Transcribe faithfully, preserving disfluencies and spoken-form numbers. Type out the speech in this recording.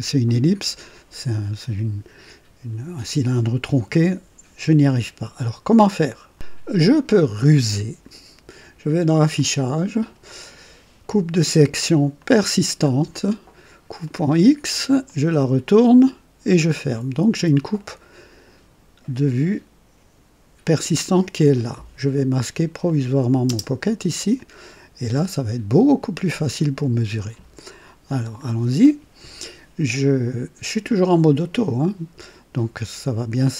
C'est une ellipse, c'est un, une, une, un cylindre tronqué, je n'y arrive pas. Alors comment faire? Je peux ruser. Je vais dans l'affichage, coupe de section persistante, coupe en X, je la retourne et je ferme. Donc j'ai une coupe de vue persistante qui est là. Je vais masquer provisoirement mon pocket ici, et là ça va être beaucoup plus facile pour mesurer. Alors allons-y, je, je suis toujours en mode auto, hein, donc ça va bien